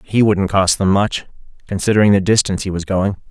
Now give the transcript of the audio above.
He wouldn't cost them much, considering the distance he was going.